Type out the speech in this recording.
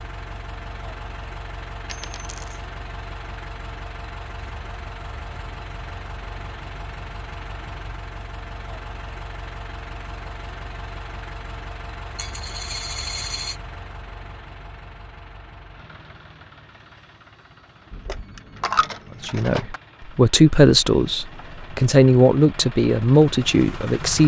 Were two pedestals containing what looked to be a multitude of exceedingly